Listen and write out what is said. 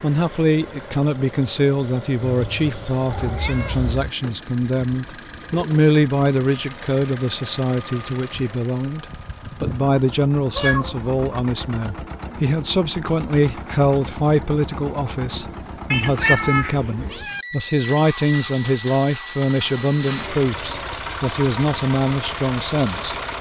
Unhappily, it cannot be concealed that he bore a chief part in some transactions condemned, not merely by the rigid code of the society to which he belonged, but by the general sense of all honest men. He had subsequently held high political office and had sat in cabinet, but his writings and his life furnish abundant proofs that he was not a man of strong sense.